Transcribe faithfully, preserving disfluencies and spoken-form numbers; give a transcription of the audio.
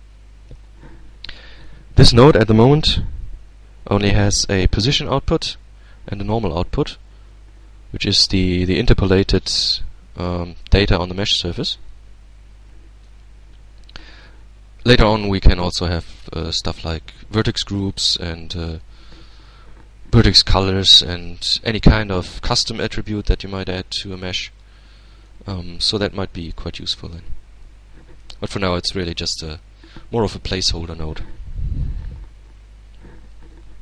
This node at the moment only has a position output and a normal output, which is the, the interpolated um, data on the mesh surface. Later on we can also have uh, stuff like vertex groups and uh, vertex colors and any kind of custom attribute that you might add to a mesh. Um, so that might be quite useful then. But for now it's really just a more of a placeholder node.